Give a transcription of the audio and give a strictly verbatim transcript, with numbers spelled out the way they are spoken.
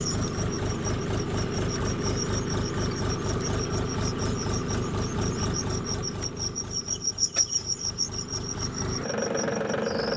(no speech)